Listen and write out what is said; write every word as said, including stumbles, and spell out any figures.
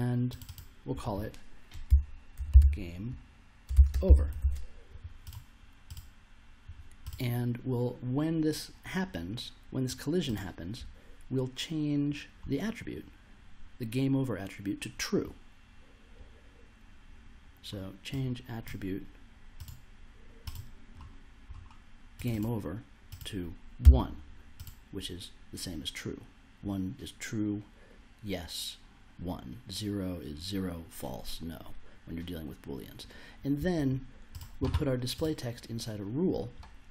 and we'll call it game over. And we'll, when this happens, when this collision happens, we'll change the attribute, the game over attribute, to true. So change attribute game over to one, which is the same as true. One is true, yes, one. Zero is zero, false, no, when you're dealing with Booleans. And then we'll put our display text inside a rule